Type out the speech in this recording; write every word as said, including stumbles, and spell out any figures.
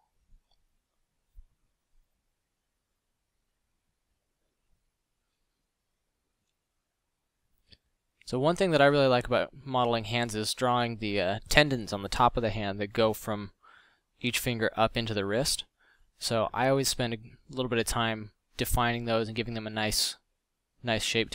So one thing that I really like about modeling hands is drawing the uh, tendons on the top of the hand that go from each finger up into the wrist. So I always spend a little bit of time defining those and giving them a nice, nice shape